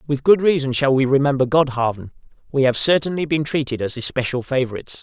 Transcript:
With good reason shall we remember Godhavn. We have certainly been treated as his special favourites.